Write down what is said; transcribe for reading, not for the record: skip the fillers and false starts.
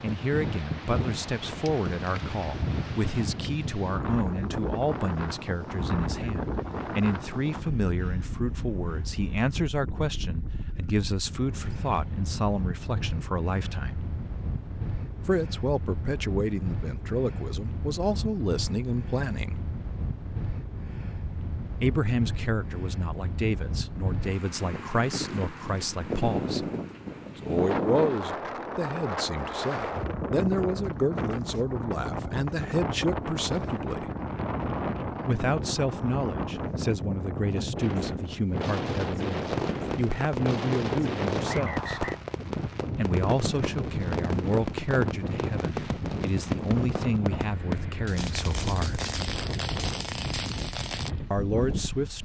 And here again, Butler steps forward at our call, with his key to our own and to all Bunyan's characters in his hand, and in 3 familiar and fruitful words he answers our question and gives us food for thought and solemn reflection for a lifetime. Fritz, while perpetuating the ventriloquism, was also listening and planning. Abraham's character was not like David's, nor David's like Christ's, nor Christ's like Paul's. So it was, the head seemed to say. Then there was a gurgling sort of laugh, and the head shook perceptibly. Without self-knowledge, says one of the greatest students of the human heart that ever lived, you have no real root in yourselves. And we also shall carry our moral character to heaven. It is the only thing we have worth carrying so far. Our Lord's swift